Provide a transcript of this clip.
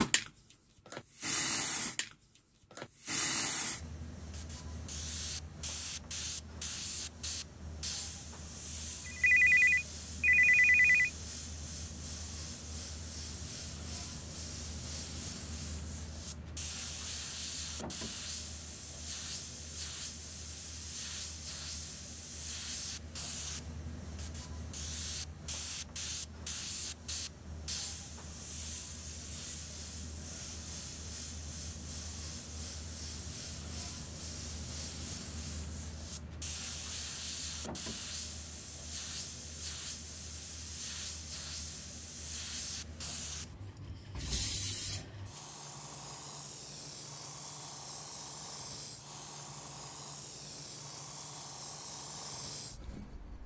(no speech)